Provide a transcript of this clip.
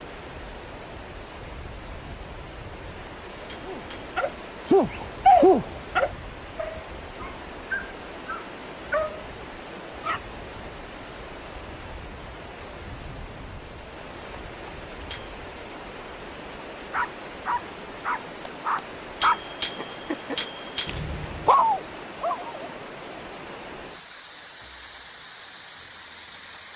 (no speech)